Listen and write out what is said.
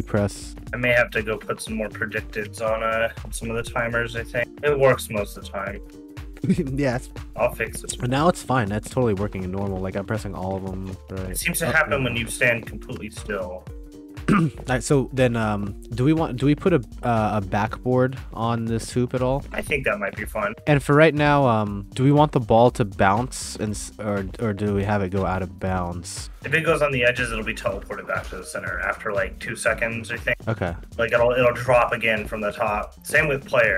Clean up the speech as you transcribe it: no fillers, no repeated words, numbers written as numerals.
press. I may have to go put some more predicteds on some of the timers, I think. It works most of the time. Yeah, I'll fix it. Now it's fine. That's totally working in normal. Like I'm pressing all of them. Right. It seems to happen when you stand completely still. All right. So then, do we put a backboard on this hoop at all? I think that might be fun. And for right now, do we want the ball to bounce or do we have it go out of bounds? If it goes on the edges, it'll be teleported back to the center after like 2 seconds, I think. Okay. Like it'll drop again from the top. Same with player.